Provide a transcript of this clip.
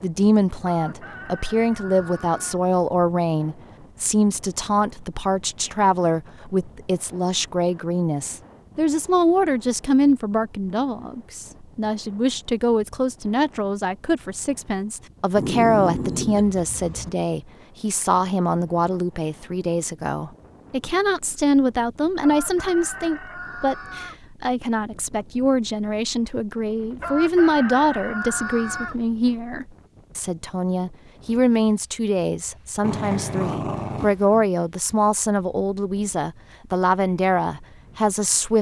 The demon plant, appearing to live without soil or rain, seems to taunt the parched traveler with its lush gray greenness. There's a small order just come in for barking dogs. I should wish to go as close to natural as I could for 6 A vaquero at the tienda said today he saw him on the Guadalupe 3 days ago. I cannot stand without them, and I sometimes think, but I cannot expect your generation to agree, for even my daughter disagrees with me here. Said Tonia. He remains 2 days, sometimes 3. Gregorio, the small son of old Luisa, the lavandera, has a swift